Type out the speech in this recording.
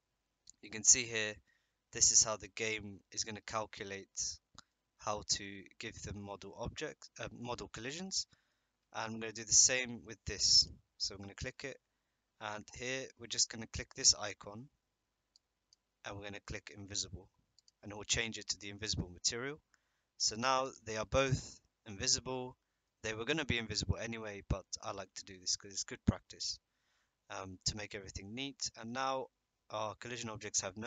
you can see here, this is how the game is going to calculate how to give them model collisions. And I'm going to do the same with this. So I'm going to click it, and here we're just going to click this icon, and we're going to click invisible, and it will change it to the invisible material. So now they are both invisible. They were going to be invisible anyway, but I like to do this because it's good practice to make everything neat. And now our collision objects have no